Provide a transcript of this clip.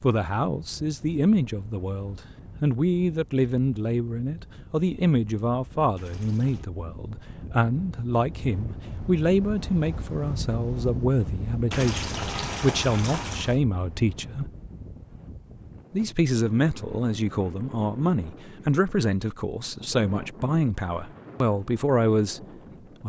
For the house is the image of the world, and we that live and labor in it are the image of our Father who made the world, and, like him, we labor to make for ourselves a worthy habitation, which shall not shame our teacher. These pieces of metal, as you call them, are money, and represent, of course, so much buying power. Well, before I was